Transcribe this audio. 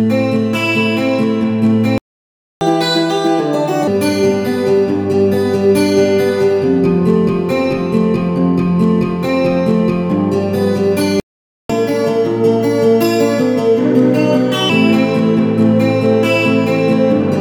(no speech)